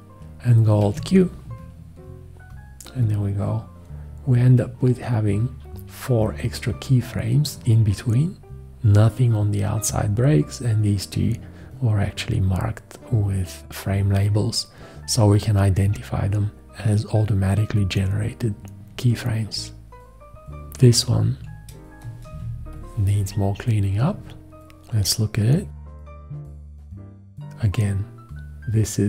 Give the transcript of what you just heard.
and gold Q. And there we go. We end up with having 4 extra keyframes in between. Nothing on the outside breaks, and these 2 were actually marked with frame labels, so we can identify them as automatically generated keyframes. This one needs more cleaning up. Let's look at it. Again, this is